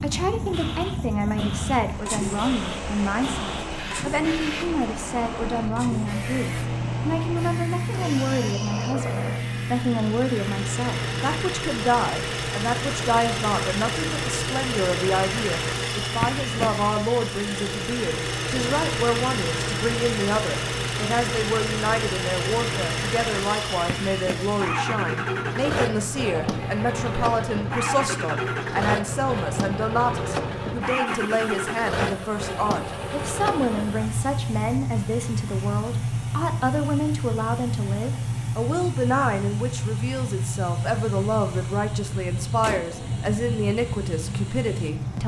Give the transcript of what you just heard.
I try to think of anything I might have said or done wrongly on my side, of anything he might have said or done wrongly on his, and I can remember nothing unworthy of my husband, nothing unworthy of myself. That which could die, and that which dieth not, and nothing but the splendor of the idea, which by his love our Lord brings into being. 'Tis right where one is, to bring in the other, that as they were united in their warfare, together likewise may their glory shine. Nathan the seer, and Metropolitan Chrysostom, and Anselmus and Donatus, who deigned to lay his hand to the first art. If some women bring such men as this into the world, ought other women to allow them to live? A will benign in which reveals itself ever the love that righteously inspires, as in the iniquitous cupidity.